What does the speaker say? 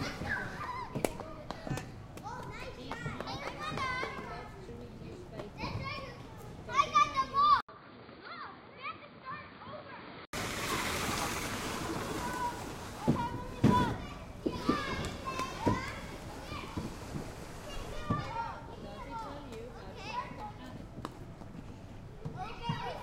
(no speech)